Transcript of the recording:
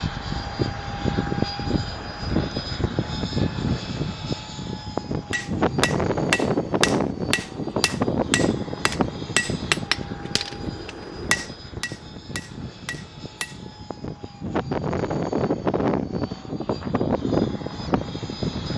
(no speech)